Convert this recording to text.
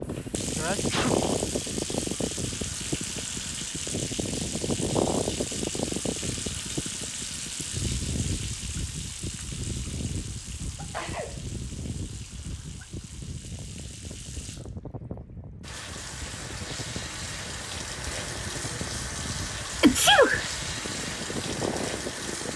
Right?